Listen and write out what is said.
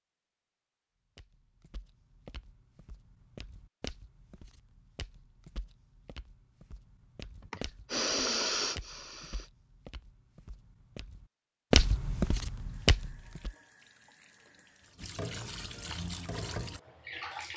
(no speech)